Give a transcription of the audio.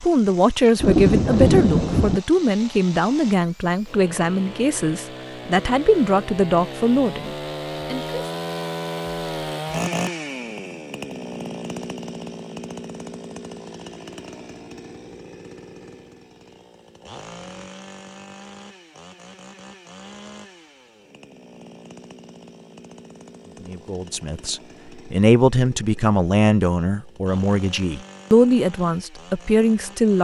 Soon the watchers were given a better look, for the two men came down the gangplank to examine cases that had been brought to the dock for loading. Of goldsmiths enabled him to become a landowner or a mortgagee. Slowly advanced, appearing still